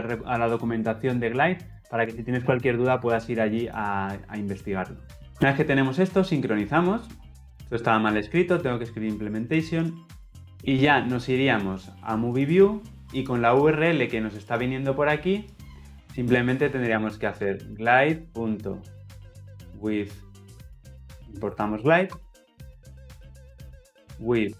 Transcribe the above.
a la documentación de Glide para que si tienes cualquier duda puedas ir allí a investigarlo. Una vez que tenemos esto, sincronizamos. Esto estaba mal escrito, tengo que escribir implementation. Y ya nos iríamos a Movie View y con la URL que nos está viniendo por aquí, simplemente tendríamos que hacer glide.with, importamos glide, with